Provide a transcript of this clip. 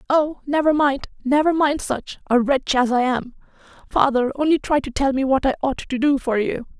Oh, never mind such, a wretch as I am. Father, only try to tell me what I ought to do for you.